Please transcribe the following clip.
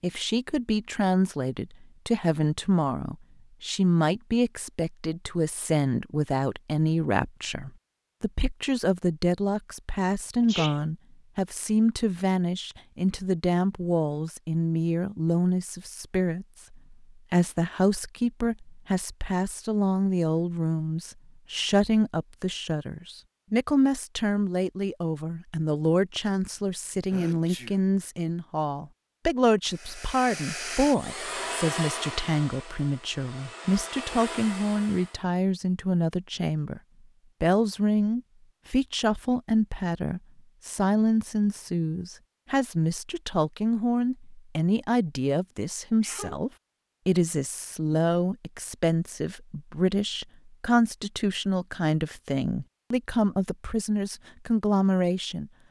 If she could be translated to heaven tomorrow, she might be expected to ascend without any rapture. The pictures of the Dedlocks past and gone have seemed to vanish into the damp walls in mere lowness of spirits, as the housekeeper has passed along the old rooms, shutting up the shutters. Michaelmas term lately over, and the Lord Chancellor sitting in Lincoln's Inn Hall. "Big Lordship's pardon, boy," says Mr. Tangle prematurely. Mr. Tulkinghorn retires into another chamber. Bells ring, feet shuffle and patter. Silence ensues. Has Mr. Tulkinghorn any idea of this himself? It is a slow, expensive, British, constitutional kind of thing. They come of the prisoners' conglomeration,